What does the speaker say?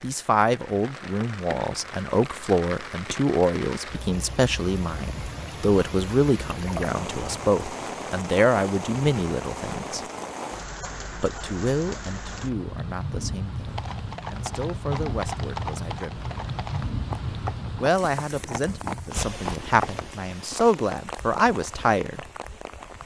These 5 old room walls, an oak floor, and 2 oriels became specially mine, though it was really common ground to us both, and there I would do many little things. But to will and to do are not the same thing, and still further westward was I driven. Well, I had a presentiment that something would happen, and I am so glad, for I was tired.